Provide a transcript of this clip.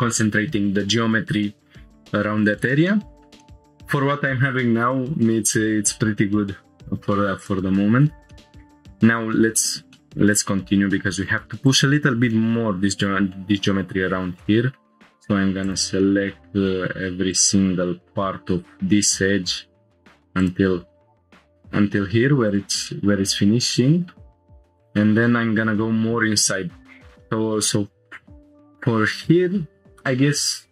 concentrating the geometry around that area. For what I'm having now, it's pretty good for the moment. Now let's continue, because we have to push a little bit more this geometry around here. So I'm gonna select every single part of this edge until here where it's finishing, and then I'm gonna go more inside. So for here, I guess